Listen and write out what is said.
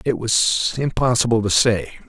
It was impossible to say.